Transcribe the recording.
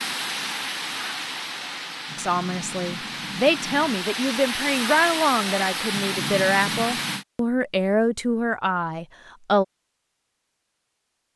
Ominously. They tell me that you've been praying right along that I couldn't eat a bitter apple. Her arrow to her eye,